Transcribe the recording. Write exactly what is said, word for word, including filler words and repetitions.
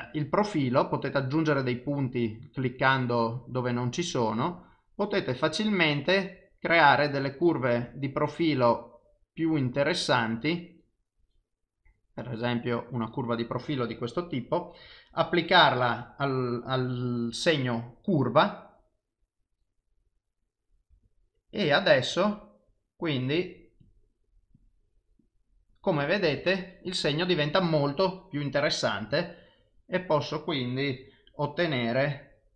il profilo, potete aggiungere dei punti cliccando dove non ci sono, potete facilmente creare delle curve di profilo più interessanti, per esempio una curva di profilo di questo tipo, applicarla al, al segno curva e adesso quindi, come vedete, il segno diventa molto più interessante e posso quindi ottenere